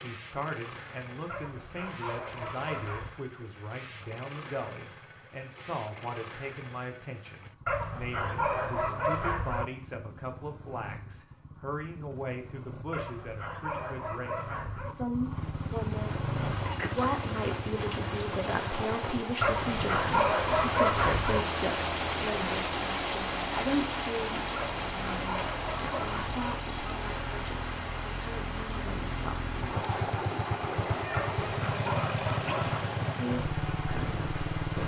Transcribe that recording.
He started and looked in the same direction as I did, which was right down the gully, and saw what had taken my attention, namely, the stupid bodies of a couple of blacks hurrying away through the bushes at a pretty good rate. Some wondered what might be the disease of that pale, peevish-looking gentleman who sat there so still. Rangers asked him, "I don't see any thoughts of calling a surgeon. Consult me when you stop." He